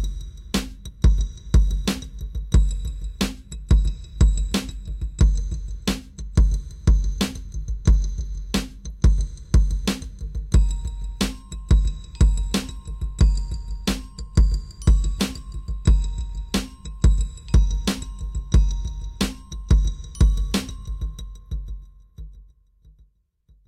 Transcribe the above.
(no speech)